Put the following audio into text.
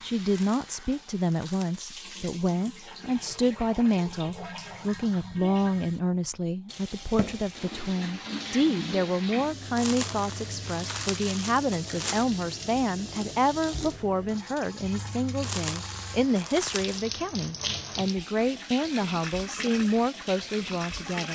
She did not speak to them at once, but went and stood by the mantel, looking up long and earnestly at the portrait of the twin. Indeed, there were more kindly thoughts expressed for the inhabitants of Elmhurst than had ever before been heard in a single day in the history of the county, and the great and the humble seemed more closely drawn together.